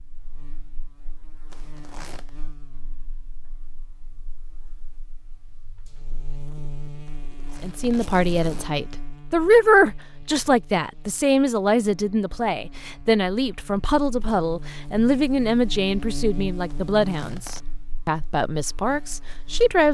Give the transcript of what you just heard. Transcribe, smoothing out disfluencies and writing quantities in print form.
And seen the party at its height. The river! Just like that, the same as Eliza did in the play. Then I leaped from puddle to puddle, and Living and Emma Jane pursued me like the bloodhounds. About Miss Parks, she drives